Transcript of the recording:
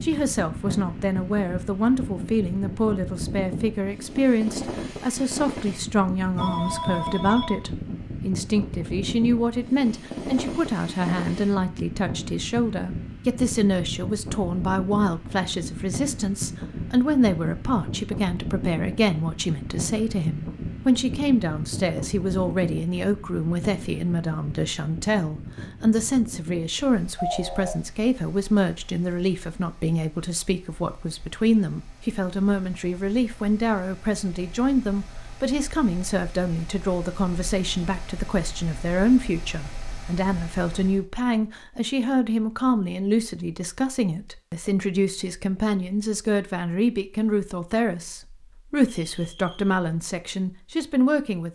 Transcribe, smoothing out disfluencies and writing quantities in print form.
She herself was not then aware of the wonderful feeling the poor little spare figure experienced as her softly strong young arms curved about it. Instinctively she knew what it meant, and she put out her hand and lightly touched his shoulder. Yet this inertia was torn by wild flashes of resistance, and when they were apart she began to prepare again what she meant to say to him. When she came downstairs he was already in the oak room with Effie and Madame de Chantelle, and the sense of reassurance which his presence gave her was merged in the relief of not being able to speak of what was between them. He felt a momentary relief when Darrow presently joined them, but his coming served only to draw the conversation back to the question of their own future, and Anna felt a new pang as she heard him calmly and lucidly discussing it. This introduced his companions as Gerd van Riebeek and Ruth Ortheris. Ruth is with Dr. Mallon's section. She's been working with